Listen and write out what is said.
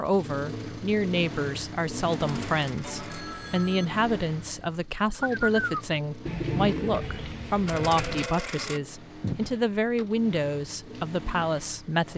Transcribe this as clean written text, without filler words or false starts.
Moreover, near neighbours are seldom friends, and the inhabitants of the Castle Berlifitzing might look, from their lofty buttresses, into the very windows of the Palace Metzingen.